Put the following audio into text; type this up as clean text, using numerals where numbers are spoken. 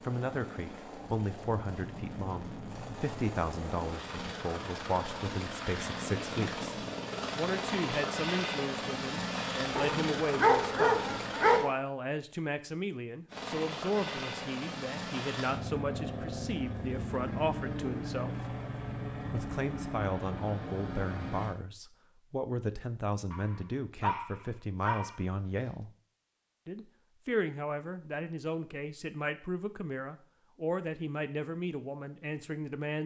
From another creek, only 400 feet long, $50,000 worth of gold was washed within the space of 6 weeks. One or two had some influence with him, and led him away from the spot, while as to Maximilian, so absorbed was he that he had not so much as perceived the affront offered to himself. With claims filed on all gold-bearing bars, what were the 10,000 men to do camped for 50 miles beyond Yale? Fearing, however, that in his own case it might prove a chimera, or that he might never meet a woman answering the demands